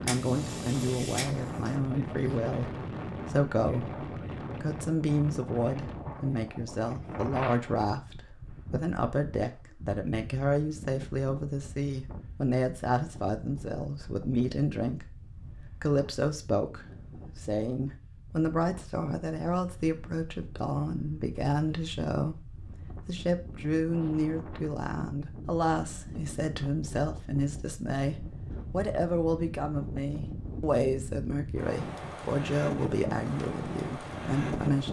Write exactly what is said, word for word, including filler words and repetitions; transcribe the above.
I'm going to send you away of my own free will. So go, cut some beams of wood, and make yourself a large raft with an upper deck that it may carry you safely over the sea. When they had satisfied themselves with meat and drink, Calypso spoke, saying, when the bright star that heralds the approach of dawn began to show, the ship drew near to land. Alas, he said to himself in his dismay, whatever will become of me? Away, said Mercury, for Jove will be angry with you and punish